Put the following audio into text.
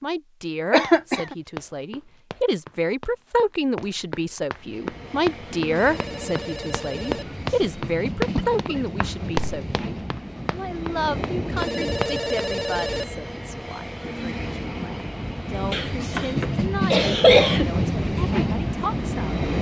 "My dear," said he to his lady, "it is very provoking that we should be so few." "My dear," said he to his lady, "it is very provoking that we should be so few." "My love, you contradict everybody," said his wife with her usual laugh. "Don't pretend to deny it. You know it's what everybody talks of."